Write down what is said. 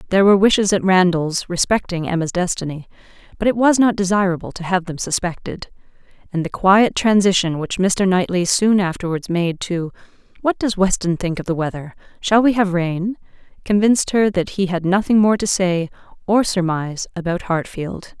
There were wishes at Randall's respecting Emma's destiny, but it was not desirable to have them suspected, and the quiet transition which Mr. Knightley soon afterwards made to, "What does Weston think of the weather? Shall we have rain?" convinced her that he had nothing more to say or surmise about Hartfield.